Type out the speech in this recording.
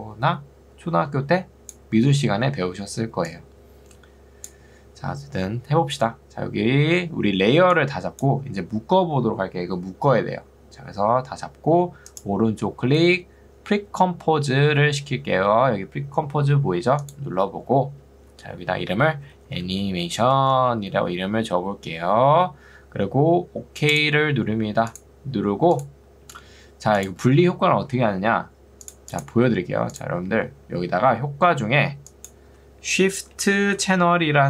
나 초등학교 때 미술 시간에 배우셨을 거예요. 자, 어쨌든 해봅시다. 자, 여기 우리 레이어를 다 잡고 이제 묶어보도록 할게요. 이거 묶어야 돼요. 자, 그래서 다 잡고 오른쪽 클릭, 프리컴포즈를 시킬게요. 여기 프리컴포즈 보이죠? 눌러보고, 자, 여기다 이름을 애니메이션이라고 이름을 줘볼게요. 그리고 OK를 누릅니다. 누르고, 자, 이거 분리 효과는 어떻게 하느냐? 자, 보여드릴게요. 자, 여러분들 여기다가 효과 중에 Shift 채널이라는